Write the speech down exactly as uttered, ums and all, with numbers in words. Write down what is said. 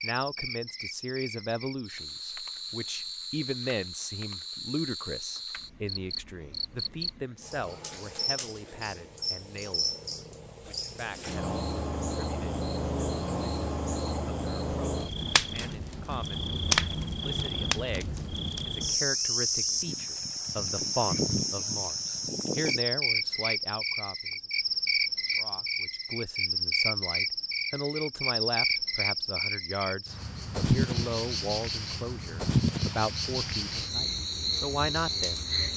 now commenced a series of evolutions, which even then seemed ludicrous in the extreme. The feet themselves were heavily padded and nail-like, which fact had also contributed to their approach, and in common with the multiplicity of legs, is a characteristic feature of the fauna of Mars. Here and there were slight outcroppings of rock which glistened in the sunlight, and a little to my left, perhaps a hundred yards, appeared a low, walled enclosure about four feet in height. So why not, then,